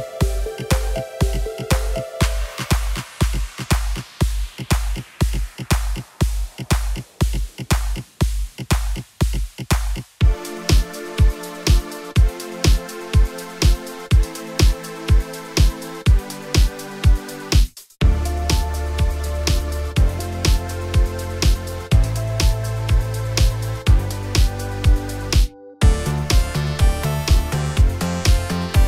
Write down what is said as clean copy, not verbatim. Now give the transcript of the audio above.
(no speech)